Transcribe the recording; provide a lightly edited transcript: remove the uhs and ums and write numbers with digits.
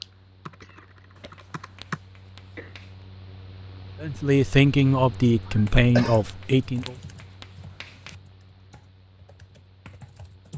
Currently thinking of the campaign of 1806.